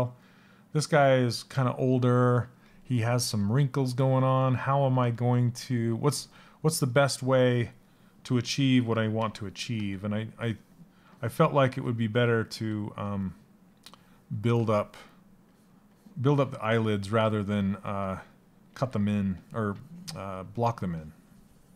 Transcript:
This guy is kind of older. He has some wrinkles going on. How am I going to, what's the best way to achieve what I want to achieve? And I felt like it would be better to build up the eyelids rather than cut them in or block them in.